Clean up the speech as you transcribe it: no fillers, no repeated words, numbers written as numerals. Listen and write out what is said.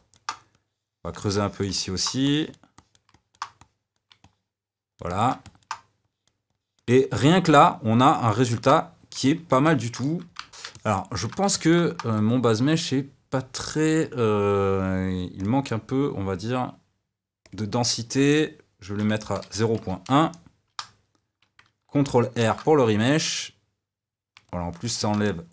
On va creuser un peu ici aussi. Voilà. Et rien que là, on a un résultat qui est pas mal du tout. Alors, je pense que mon base mesh est pas très... il manque un peu, on va dire, de densité. Je vais le mettre à 0.1. CTRL R pour le remesh. Voilà, en plus, ça enlève